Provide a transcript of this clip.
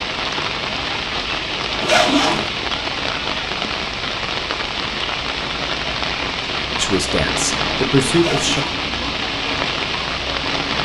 Dance, the pursuit of